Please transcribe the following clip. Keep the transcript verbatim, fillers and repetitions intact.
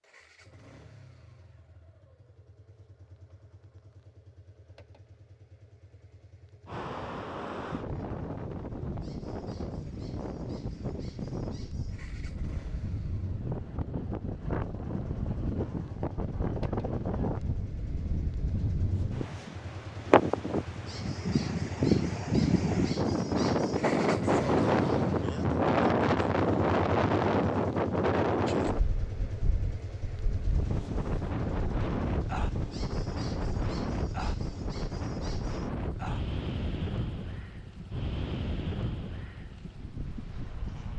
(no speech)